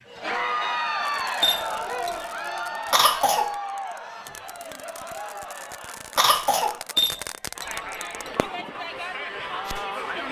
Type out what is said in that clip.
(no speech)